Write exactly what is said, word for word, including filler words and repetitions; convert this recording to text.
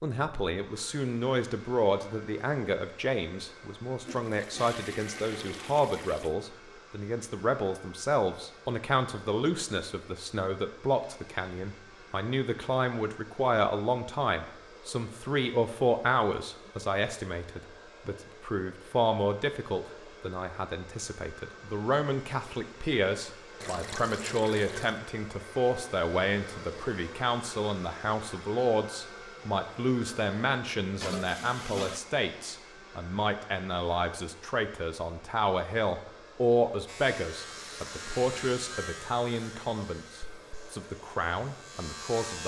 Unhappily, it was soon noised abroad that the anger of James was more strongly excited against those who harboured rebels than against the rebels themselves. On account of the looseness of the snow that blocked the canyon, I knew the climb would require a long time, some three or four hours, as I estimated, but it proved far more difficult than I had anticipated. The Roman Catholic peers, by prematurely attempting to force their way into the Privy Council and the House of Lords, might lose their mansions and their ample estates, and might end their lives as traitors on Tower Hill, or as beggars at the portals of Italian convents. Of the crown and the cause of